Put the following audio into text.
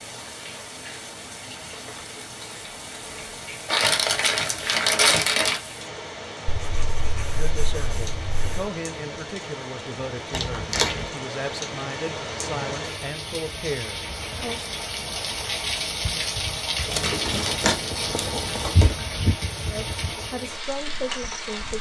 Good disciple. Kohen in particular was devoted to her. He was absent-minded, silent, and full of care. Had a strong business